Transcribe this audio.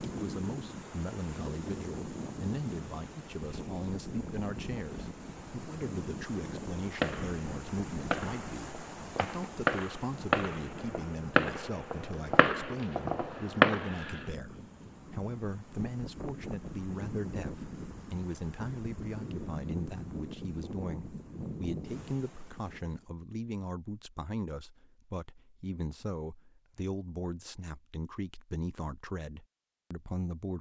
It was a most melancholy vigil, and ended by each of us falling asleep in our chairs. We wondered what the true explanation of Barrymore's movements might be. I felt that the responsibility of keeping them to myself until I could explain them was more than I could bear. However, the man is fortunate to be rather deaf, and he was entirely preoccupied in that which he was doing. We had taken the precaution of leaving our boots behind us, but, even so, the old boards snapped and creaked beneath our tread. Upon the board